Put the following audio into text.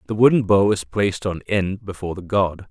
The wooden bow is placed on end before the god.